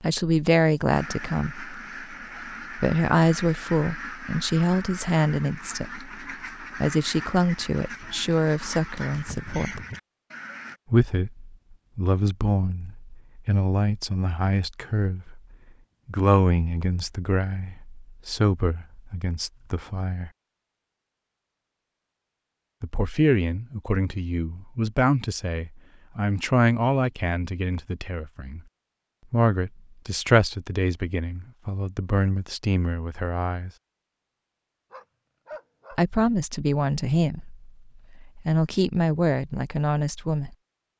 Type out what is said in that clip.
I shall be very glad to come." But her eyes were full, and she held his hand an instant, as if she clung to it, sure of succor and support. With it, love is born, and alights on the highest curve, glowing against the grey, sober against the fire. The Porphyrion, according to you, was bound to say, "I am trying all I can to get into the tariff ring." Margaret, distressed at the day's beginning, followed the Bournemouth steamer with her eyes. "I promised to be one to him, and I'll keep my word like an honest woman.